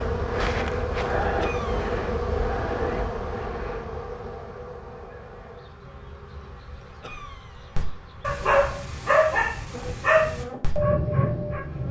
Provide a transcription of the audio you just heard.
(no speech)